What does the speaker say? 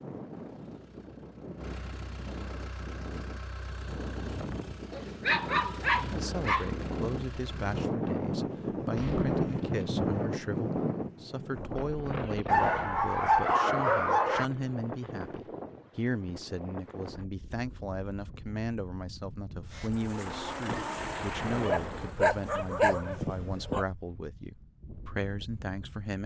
Let's celebrate the close of his bachelor days by imprinting a kiss on your shrivel. Suffer toil and labor if you will, but shun him and be happy. Hear me, said Nicholas, and be thankful I have enough command over myself not to fling you into the street, which no one could prevent my doing if I once grappled with you. Prayers and thanks for him